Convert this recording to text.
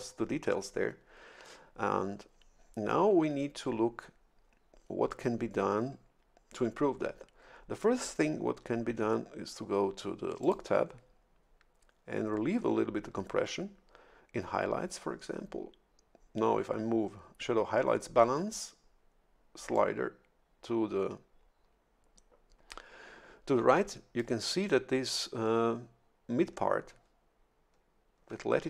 the details there. And now we need to look what can be done to improve that. The first thing what can be done is to go to the Look tab and relieve a little bit the compression in highlights, for example. Now if I move Shadow Highlights Balance slider to the right, you can see that this mid part, that latitude